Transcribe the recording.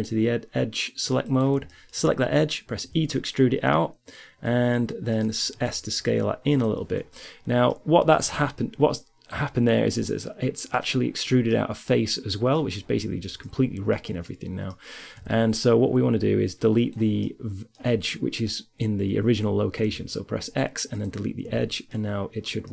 into the edge select mode, select that edge, press E to extrude it out, and then S to scale that in a little bit. Now what's happened there is it's actually extruded out a face as well, which is basically just completely wrecking everything now. And so what we want to do is delete the edge which is in the original location. So press X and then delete the edge, and now it should